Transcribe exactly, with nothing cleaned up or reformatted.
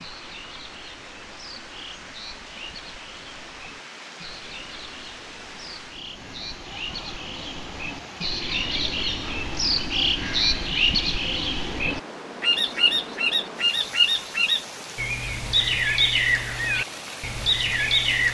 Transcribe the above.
(no speech)